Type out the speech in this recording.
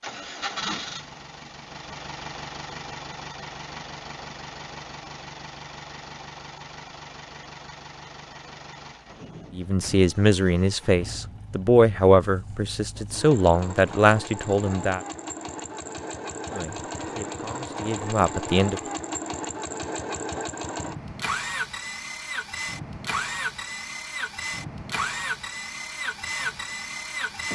You even see his misery in his face. The boy, however, persisted so long that at last he told him that he had promised to give him up at the end of